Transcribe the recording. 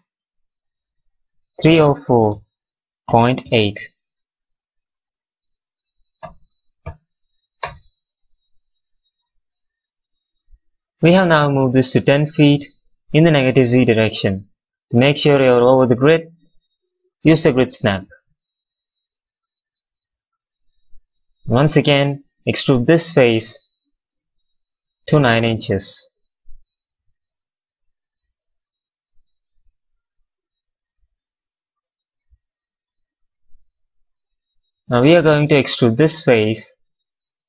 304.8. We have now moved this to 10 feet in the negative z direction. To make sure you are over the grid, use the grid snap. Once again, extrude this face to 9 inches. Now we are going to extrude this face